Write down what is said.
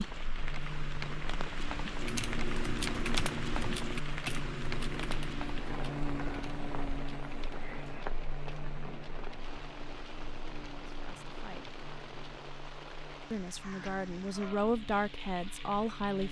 From the garden was a row of dark heads, all highly